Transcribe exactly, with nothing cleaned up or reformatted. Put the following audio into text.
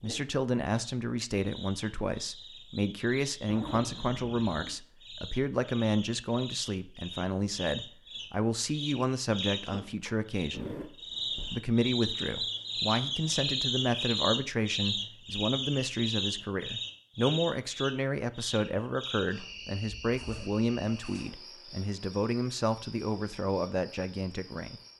Mister Tilden asked him to restate it once or twice, made curious and inconsequential remarks, appeared like a man just going to sleep, and finally said, "I will see you on the subject on a future occasion." The committee withdrew. Why he consented to the method of arbitration is one of the mysteries of his career. No more extraordinary episode ever occurred than his break with William M. Tweed, and his devoting himself to the overthrow of that gigantic ring.